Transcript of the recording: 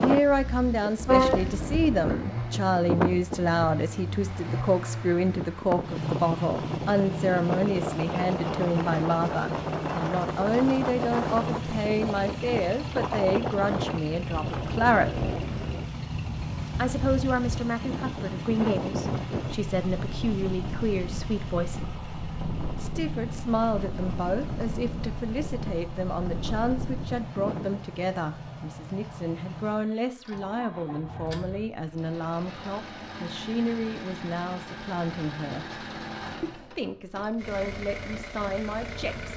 Here I come down specially to see them, Charlie mused aloud as he twisted the corkscrew into the cork of the bottle, unceremoniously handed to him by Martha. And not only they don't offer to pay my fares, but they grudge me a drop of claret. I suppose you are Mr. Matthew Cuthbert of Green Gables, she said in a peculiarly clear, sweet voice. Stifford smiled at them both, as if to felicitate them on the chance which had brought them together. Mrs. Nixon had grown less reliable than formerly as an alarm clock. Machinery was now supplanting her. I think as I'm going to let you sign my cheques